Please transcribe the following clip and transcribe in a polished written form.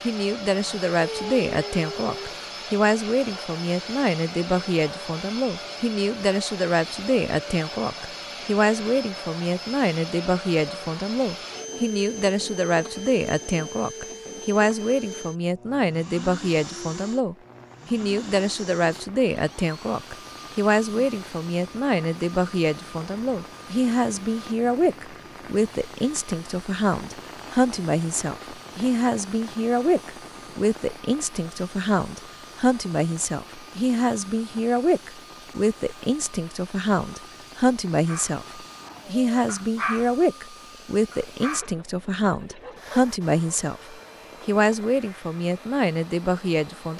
He knew that I should arrive today at 10 o'clock. He was waiting for me at 9 at the Barrière de Fontainebleau. He knew that I should arrive today at 10 o'clock. He was waiting for me at 9 at the Barrière de Fontainebleau. He knew that I should arrive today at 10 o'clock. He was waiting for me at 9 at the Barrière de Fontainebleau. He knew that I should arrive today at 10 o'clock. He was waiting for me at 9 at the Barrière de Fontainebleau. He has been here a week, with the instinct of a hound, hunting by himself. He has been here a week, with the instinct of a hound, hunting by himself. He has been here a week, with the instinct of a hound, hunting by himself. He has been here a week, with the instinct of a hound, hunting by himself. He was waiting for me at 9 at the Barrière de Fontainebleau.